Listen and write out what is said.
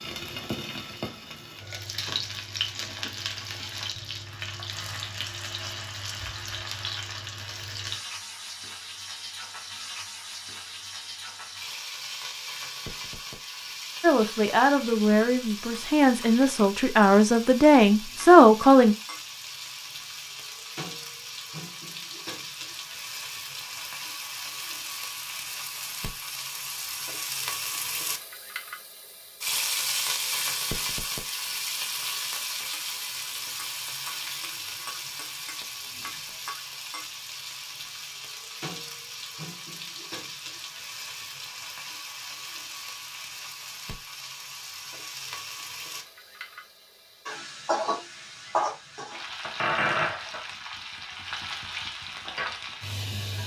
Carelessly out of the wary reaper's hands in the sultry hours of the day. So, calling